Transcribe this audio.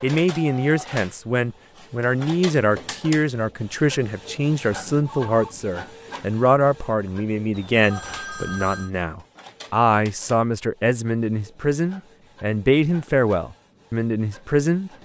It may be in years hence, when our needs and our tears and our contrition have changed our sinful hearts, sir, and wrought our pardon, we may meet again, but not now. I saw Mr. Esmond in his prison, and bade him farewell.